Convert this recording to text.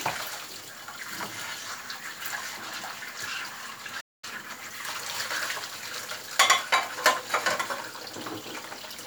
(no speech)